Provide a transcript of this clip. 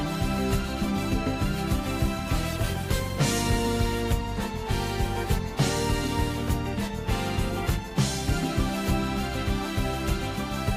(no speech)